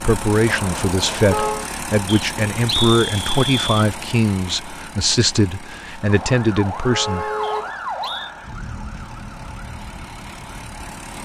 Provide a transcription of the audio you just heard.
preparation for this fete, at which an emperor and 25 kings assisted and attended in person.